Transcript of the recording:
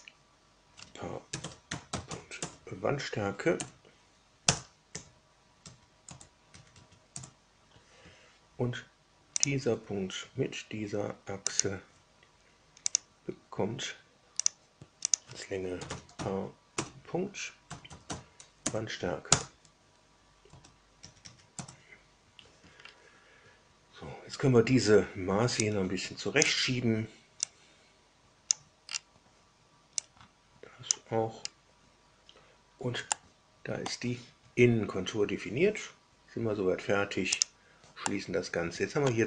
Power und Wandstärke. Und dieser Punkt mit dieser Achse bekommt als Länge Punkt Wandstärke. So, jetzt können wir diese Maße hier noch ein bisschen zurechtschieben. Das auch. Und da ist die Innenkontur definiert. Sind wir soweit fertig. Schließen das Ganze. Jetzt haben wir hier